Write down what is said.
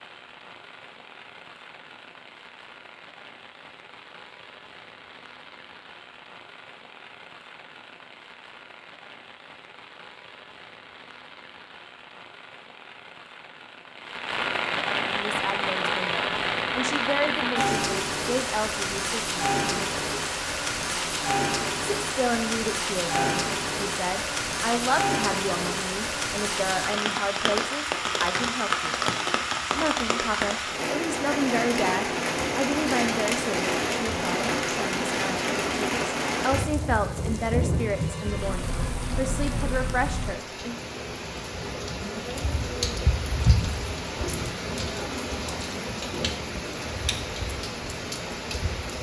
And she very good naturedly gave Elsie the assistance to "Sit still and read it to her," he said. "I love to have you on with me, and if there are any hard places, I can help you." "Nothing, Papa. At least nothing very bad. I believe I am very safe," she replied, trying to smile at her tears. Elsie felt in better spirits in the morning. Her sleep had refreshed her.